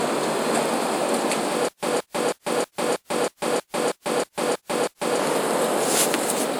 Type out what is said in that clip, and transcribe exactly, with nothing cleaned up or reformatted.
(no speech)